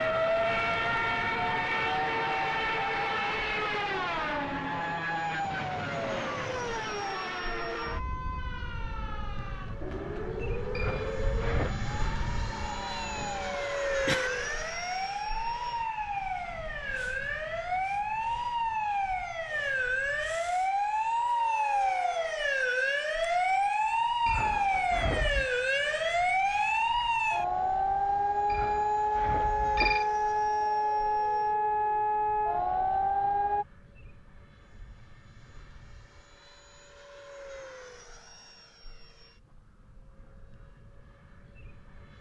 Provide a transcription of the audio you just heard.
(no speech)